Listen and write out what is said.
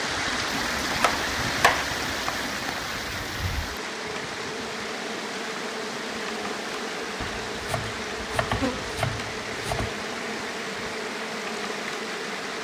(no speech)